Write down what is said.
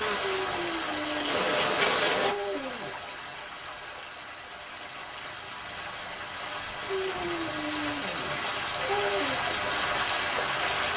(no speech)